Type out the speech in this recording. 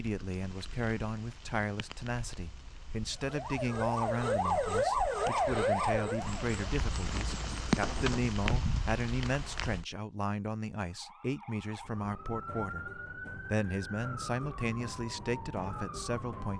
immediately and was carried on with tireless tenacity. Instead of digging all around the Nautilus, which would have entailed even greater difficulties, Captain Nemo had an immense trench outlined on the ice 8 meters from our port quarter. Then his men simultaneously staked it off at several points